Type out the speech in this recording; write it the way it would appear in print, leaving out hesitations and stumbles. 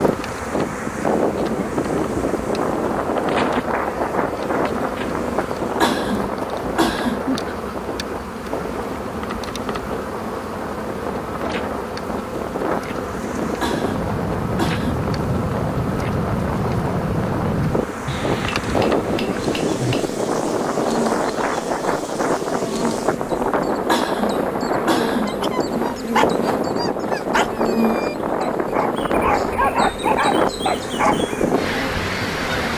(no speech)